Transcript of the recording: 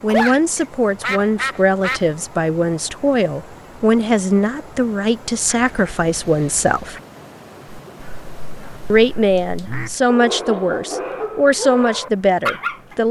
When one supports one's relatives by one's toil, one has not the right to sacrifice oneself. Great man, so much the worse, or so much the better.